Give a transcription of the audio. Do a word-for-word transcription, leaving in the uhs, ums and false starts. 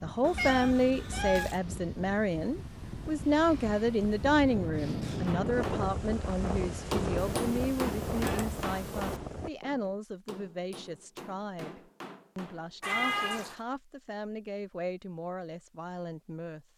The whole family, save absent Marion, was now gathered in the dining room, another apartment on whose physiognomy were written in cipher the annals of the vivacious tribe, and blushed laughing as half the family gave way to more or less violent mirth.